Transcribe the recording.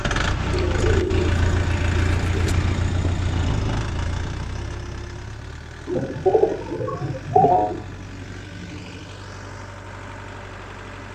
(no speech)